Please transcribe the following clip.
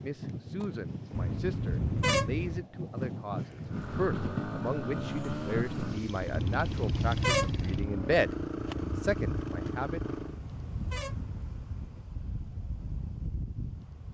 Miss Susan, my sister, lays it to other causes, first, among which she declares to be my unnatural practice of reading in bed; second, my habit